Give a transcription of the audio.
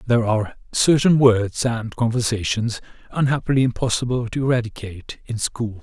There are certain words and conversations unhappily impossible to eradicate in school.